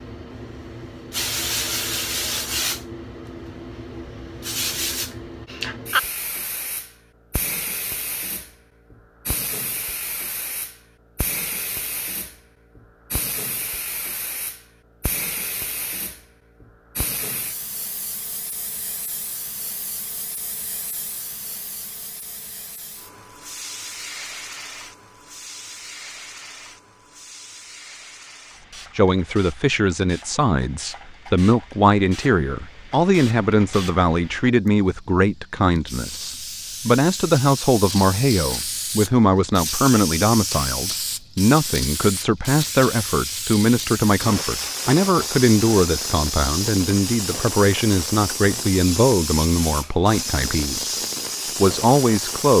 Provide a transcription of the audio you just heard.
Showing through the fissures in its sides, the milk-white interior, all the inhabitants of the valley treated me with great kindness. But as to the household of Marheyo, with whom I was now permanently domiciled, nothing could surpass their efforts to minister to my comfort. I never could endure this compound, and indeed the preparation is not greatly in vogue among the more polite Typees. Was always clothed